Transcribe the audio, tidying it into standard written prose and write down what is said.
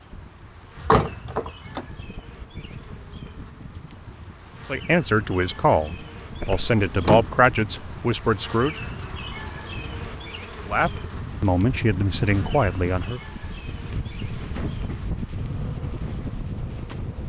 Play answer to his call. I'll send it to Bob Cratchit's, whispered Scrooge. Laughed. For a moment she had been sitting quietly on her